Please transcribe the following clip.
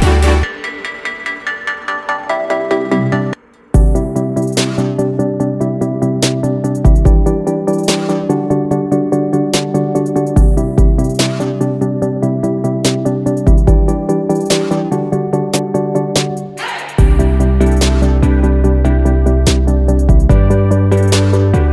(no speech)